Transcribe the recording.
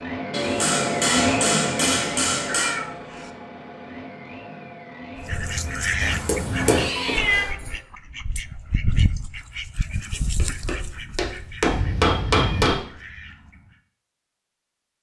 (no speech)